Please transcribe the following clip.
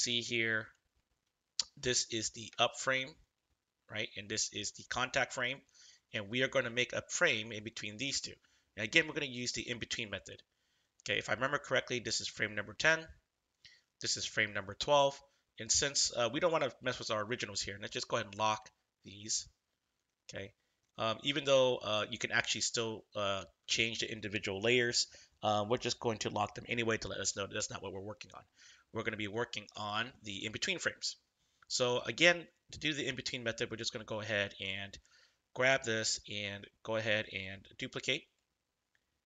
see here, this is the up frame, right? And this is the contact frame. And we are going to make a frame in between these two. And again, we're going to use the in-between method. Okay, if I remember correctly, this is frame number 10. This is frame number 12. And since we don't want to mess with our originals here, let's just go ahead and lock these. Okay, even though you can actually still change the individual layers, we're just going to lock them anyway to let us know that that's not what we're working on. We're going to be working on the in-between frames. So again, to do the in-between method, we're just going to go ahead and grab this and go ahead and duplicate.